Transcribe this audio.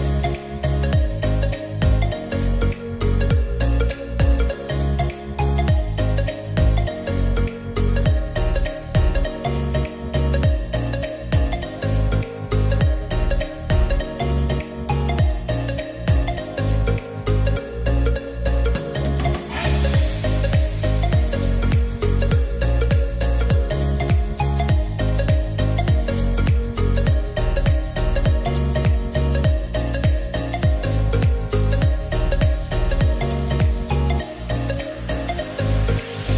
(no speech)